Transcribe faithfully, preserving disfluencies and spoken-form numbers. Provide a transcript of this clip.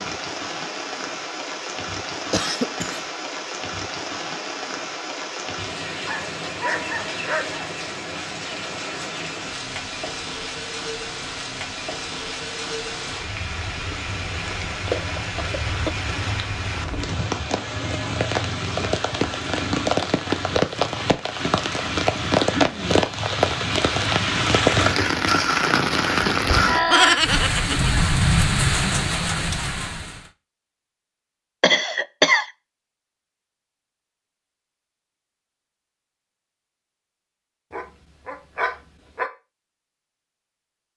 (no speech)